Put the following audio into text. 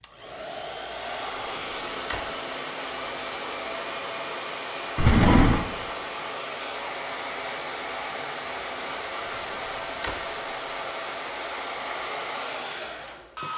(no speech)